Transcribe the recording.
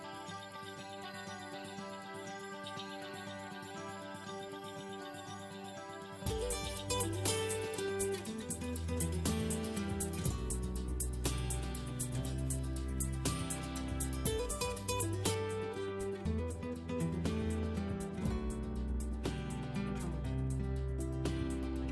(no speech)